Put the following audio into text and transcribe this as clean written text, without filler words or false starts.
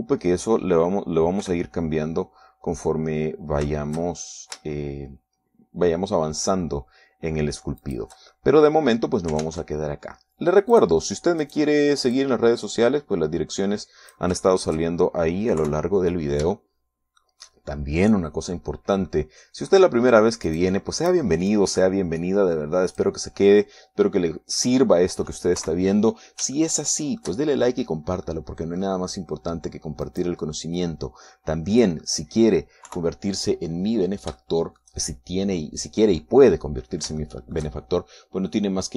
que eso lo vamos a ir cambiando conforme vayamos avanzando en el esculpido. Pero de momento pues nos vamos a quedar acá. Les recuerdo, si usted me quiere seguir en las redes sociales, pues las direcciones han estado saliendo ahí a lo largo del video. También una cosa importante, si usted es la primera vez que viene, pues sea bienvenido, sea bienvenida, de verdad, espero que se quede, espero que le sirva esto que usted está viendo. Si es así, pues dele like y compártalo, porque no hay nada más importante que compartir el conocimiento. También, si quiere convertirse en mi benefactor, si quiere y puede convertirse en mi benefactor, pues no tiene más que